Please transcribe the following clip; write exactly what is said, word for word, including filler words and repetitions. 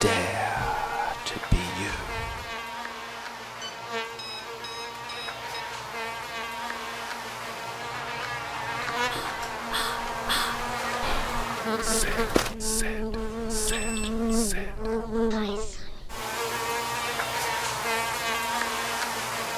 Dare to be you. Send, send, send, send. Nice.